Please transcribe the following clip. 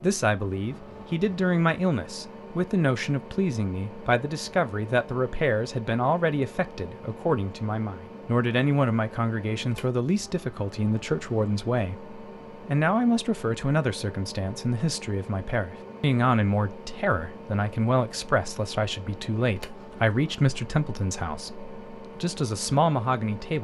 This, I believe, he did during my illness, with the notion of pleasing me by the discovery that the repairs had been already effected according to my mind. Nor did any one of my congregation throw the least difficulty in the churchwarden's way. And now I must refer to another circumstance in the history of my parish. Being on in more terror than I can well express lest I should be too late, I reached Mr. Templeton's house. Just as a small mahogany table